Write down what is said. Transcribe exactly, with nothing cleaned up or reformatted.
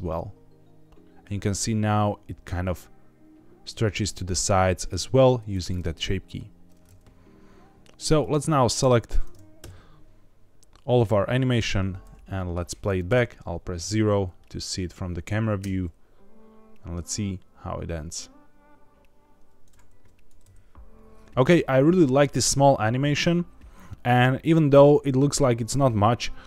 well. And you can see now it kind of stretches to the sides as well using that shape key. So let's now select all of our animation and let's play it back. I'll press zero to see it from the camera view, and let's see how it ends. Okay, I really like this small animation, and even though it looks like it's not much,